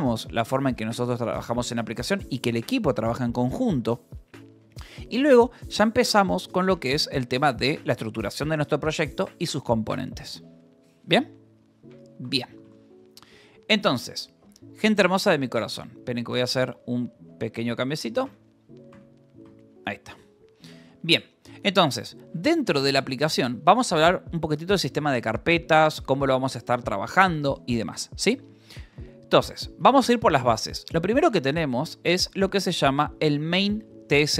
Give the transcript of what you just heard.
la forma en que nosotros trabajamos en la aplicación y que el equipo trabaja en conjunto. Y luego ya empezamos con lo que es el tema de la estructuración de nuestro proyecto y sus componentes. ¿Bien? Bien. Entonces, gente hermosa de mi corazón. Esperen que voy a hacer un pequeño cambiecito. Ahí está. Bien. Entonces, dentro de la aplicación vamos a hablar un poquitito del sistema de carpetas, cómo lo vamos a estar trabajando y demás, ¿sí? Entonces, vamos a ir por las bases. Lo primero que tenemos es lo que se llama el main TS